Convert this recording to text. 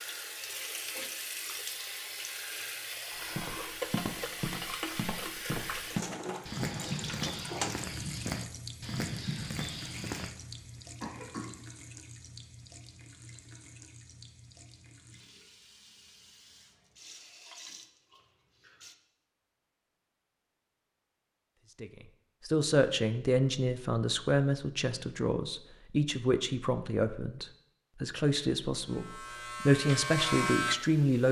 Digging. Still searching, the engineer found a square metal chest of drawers, each of which he promptly opened, as closely as possible, noting especially the extremely low